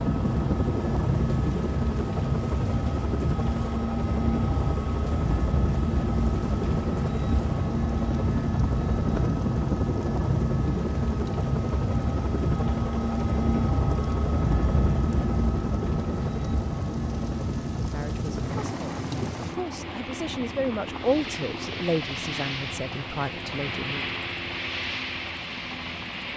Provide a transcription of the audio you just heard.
Of course, her position is very much altered, Lady Susanna had said in private to Lady Hall.